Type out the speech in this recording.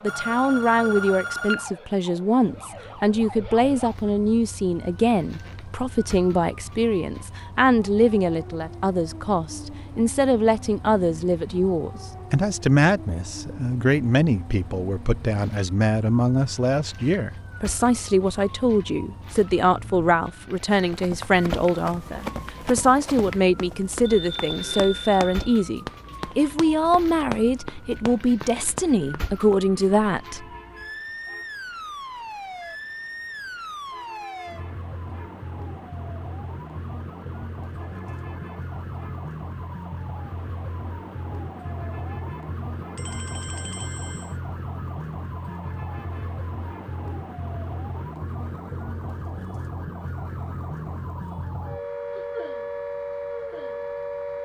The town rang with your expensive pleasures once, and you could blaze up on a new scene again, profiting by experience and living a little at others' cost, instead of letting others live at yours. And as to madness, a great many people were put down as mad among us last year. Precisely what I told you, said the artful Ralph, returning to his friend old Arthur. Precisely what made me consider the thing so fair and easy. If we are married, it will be destiny, according to that.